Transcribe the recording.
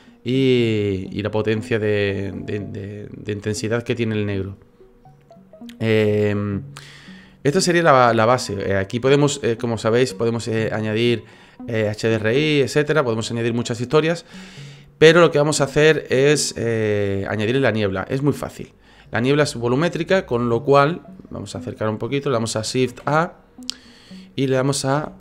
y la potencia de intensidad que tiene el negro. Esta sería la base. Aquí podemos, como sabéis, podemos añadir HDRI, etcétera. Podemos añadir muchas historias, pero lo que vamos a hacer es añadir la niebla. Es muy fácil. La niebla es volumétrica, con lo cual vamos a acercar un poquito, le damos a Shift A y le damos a